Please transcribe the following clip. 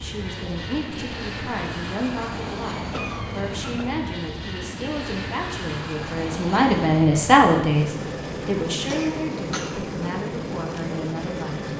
She was getting any particular pride her young doctor would like, or if she imagined that he was still as infatuated with her as he might have been in his salad days, it was surely her duty to put the matter before her in another light.